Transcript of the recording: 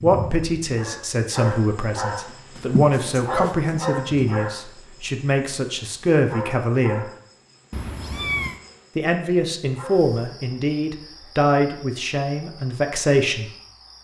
What pity 'tis, said some who were present, that one of so comprehensive a genius should make such a scurvy cavalier. The envious informer, indeed, died with shame and vexation.